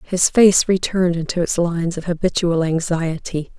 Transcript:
His face returned into its lines of habitual anxiety.